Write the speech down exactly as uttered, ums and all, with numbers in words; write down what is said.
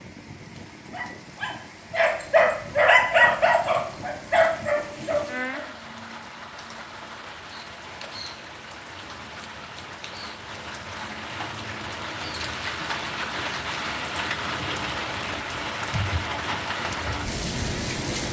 Mm.